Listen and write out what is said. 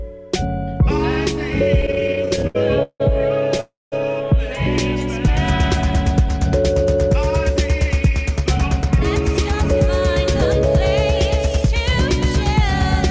(no speech)